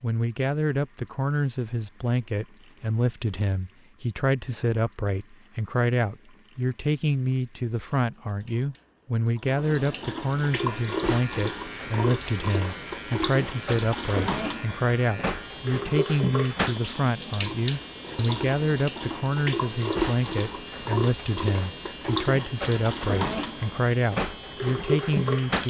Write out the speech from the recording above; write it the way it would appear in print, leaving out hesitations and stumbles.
When we gathered up the corners of his blanket and lifted him, he tried to sit upright, and cried out, "You're taking me to the front, aren't you?" When we gathered up the corners of his blanket and lifted him, he tried to sit upright, and cried out, "You're taking me to the front, aren't you?" When we gathered up the corners of his blanket and lifted him, he tried to sit upright, and cried out, "You're taking me to